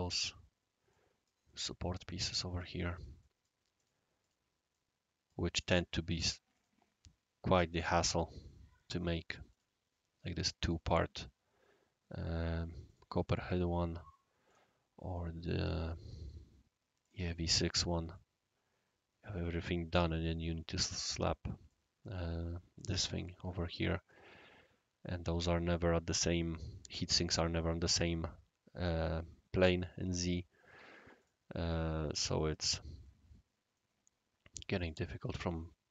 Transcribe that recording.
those support pieces over here, which tend to be quite the hassle to make, like this 2-part Copperhead one or the V6 one. You have everything done, and then you need to slap this thing over here, and those are never at the same, heat sinks are never on the same plane in Z, so it's getting difficult from